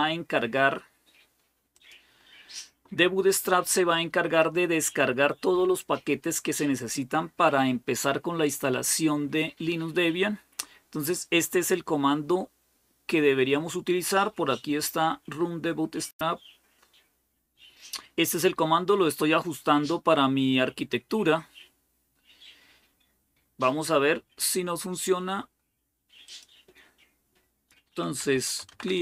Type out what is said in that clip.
encargar de Bootstrap, se va a encargar de descargar todos los paquetes que se necesitan para empezar con la instalación de Linux Debian. Entonces este es el comando que deberíamos utilizar. Por aquí está run de Bootstrap. Este es el comando, lo estoy ajustando para mi arquitectura. Vamos a ver si nos funciona. Entonces clear.